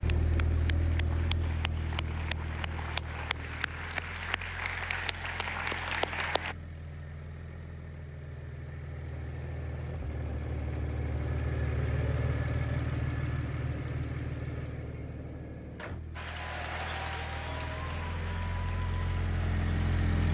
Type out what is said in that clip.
(no speech)